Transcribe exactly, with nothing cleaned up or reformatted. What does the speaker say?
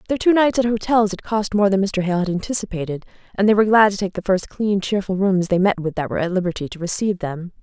Their two nights at hotels had cost more than Mister Hale had anticipated, and they were glad to take the first clean, cheerful rooms they met with that were at liberty to receive them.